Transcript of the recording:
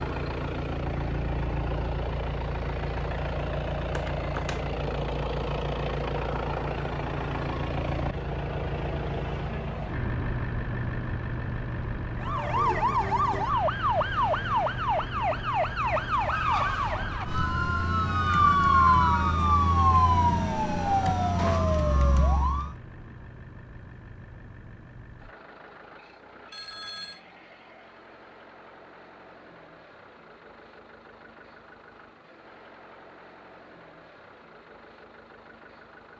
(no speech)